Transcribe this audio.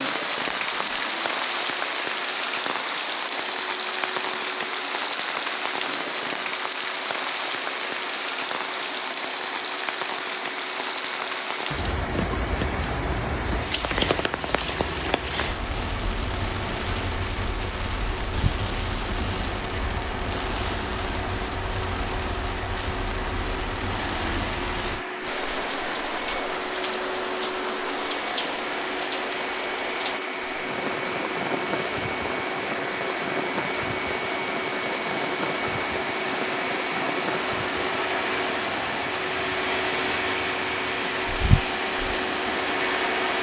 (no speech)